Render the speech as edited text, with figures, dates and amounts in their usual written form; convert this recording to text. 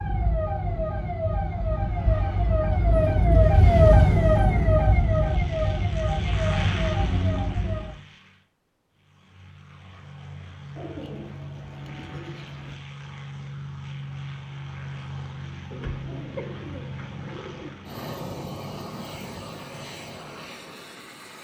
(no speech)